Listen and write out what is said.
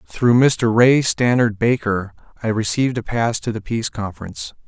Through Mr. Ray Stannard Baker, I received a pass to the peace conference.